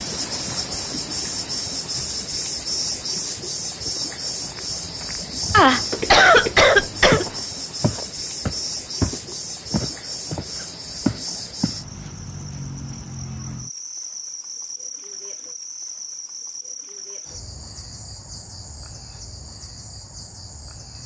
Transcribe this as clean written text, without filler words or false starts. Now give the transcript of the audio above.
(no speech)